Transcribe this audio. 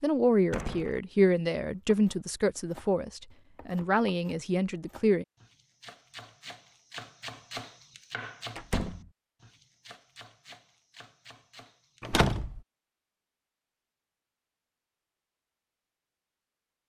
Then a warrior appeared, here and there, driven to the skirts of the forest, and rallying as he entered the clearing.